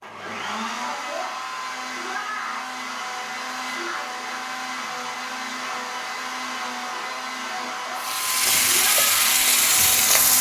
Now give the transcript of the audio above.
(no speech)